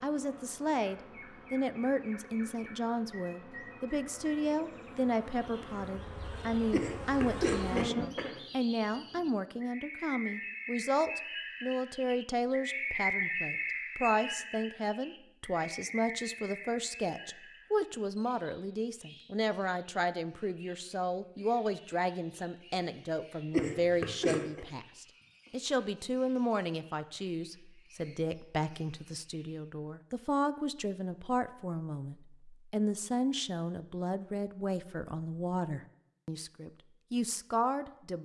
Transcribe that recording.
I was at the Slade, then at Merton's in St. John's Wood, the big studio, then I pepper potted. I went to the National, and now I'm working under Kami. Result, military tailor's pattern plate. Price, thank heaven, twice as much as for the first sketch, which was moderately decent. Whenever I try to improve your soul, you always drag in some anecdote from your very shady past. It shall be 2 in the morning if I choose, said Dick, backing to the studio door. The fog was driven apart for a moment, and the sun shone a blood-red wafer on the water. Manuscript. You scarred,